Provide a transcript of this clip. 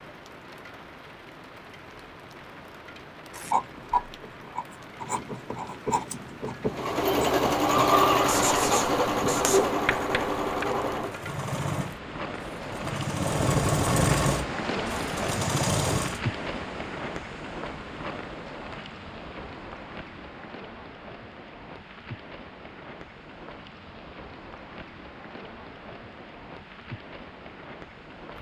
(no speech)